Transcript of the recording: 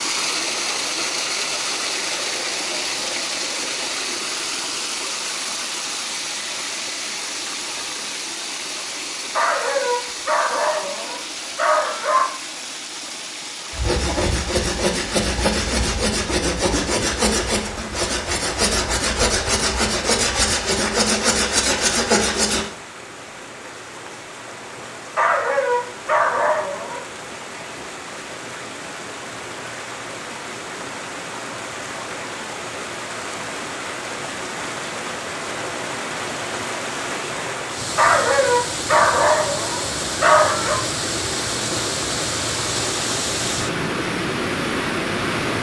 (no speech)